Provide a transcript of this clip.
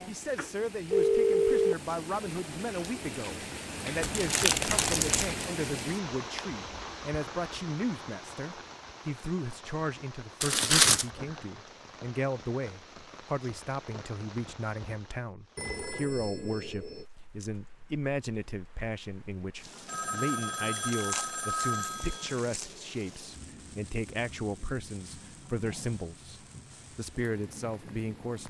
He said, sir, that he was taken prisoner by Robin Hood's men a week ago, and that he has just come from the camp under the greenwood tree, and has brought you news, master. He threw his charge into the first bushes he came to, and galloped away, hardly stopping till he reached Nottingham town. Hero worship is an imaginative passion in which latent ideals assume picturesque shapes and take actual persons for their symbols. The spirit itself being, of course,